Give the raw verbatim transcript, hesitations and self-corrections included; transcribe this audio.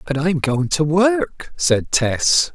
But I'm going to work, said Tess.